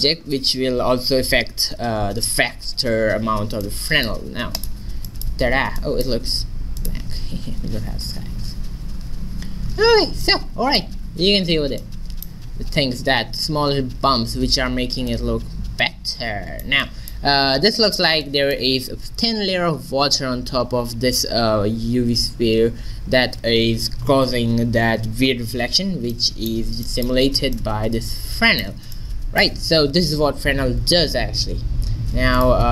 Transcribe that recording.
which will also affect the factor amount of the Fresnel. Now, oh, it looks black. We don't have skies. Okay, so alright, you can see over there the things, that small bumps which are making it look better. Now, this looks like there is a thin layer of water on top of this UV sphere that is causing that weird reflection, which is simulated by this Fresnel. Right, so this is what Fresnel does actually. Now